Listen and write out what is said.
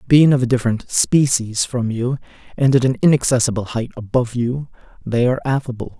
being of a different species from you and at an inaccessible height above you, they are affable.